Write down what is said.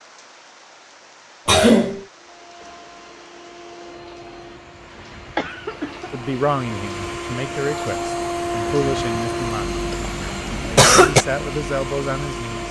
Would be wronging him to make the request, and foolish and misty-minded. He sat with his elbows on his knees,